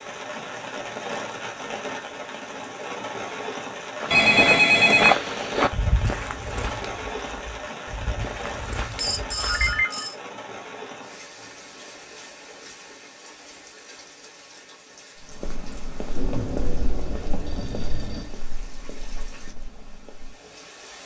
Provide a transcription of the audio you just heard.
(no speech)